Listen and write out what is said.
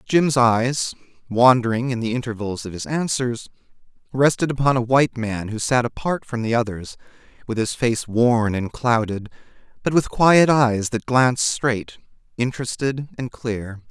Jim's eyes, wandering in the intervals of his answers, rested upon a white man who sat apart from the others, with his face worn and clouded, but with quiet eyes that glanced straight, interested and clear.